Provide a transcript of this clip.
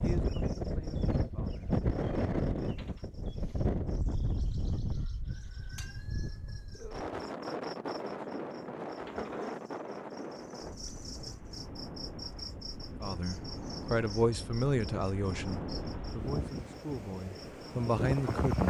He is playing with his father. Father, cried a voice familiar to Alyosha, the voice of a schoolboy, from behind the curtain